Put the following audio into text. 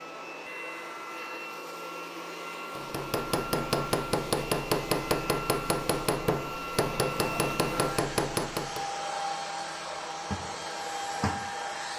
(no speech)